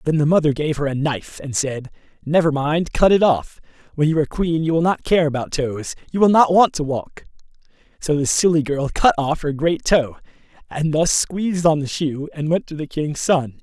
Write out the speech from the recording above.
Then the mother gave her a knife and said, "Never mind, cut it off. When you are queen, you will not care about toes. You will not want to walk." So the silly girl cut off her great toe, and thus squeezed on the shoe and went to the king's son.